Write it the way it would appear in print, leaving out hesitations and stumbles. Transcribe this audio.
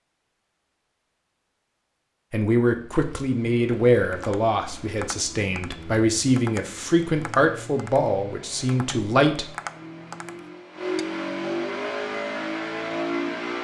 and we were quickly made aware of the loss we had sustained by receiving a frequent artful ball which seemed to light